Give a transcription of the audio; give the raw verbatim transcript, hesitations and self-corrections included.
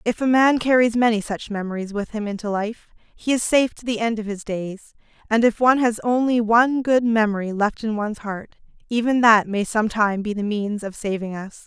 If a man carries many such memories with him into life, he is safe to the end of his days, and if one has only one good memory left in one's heart, even that may sometime be the means of saving us.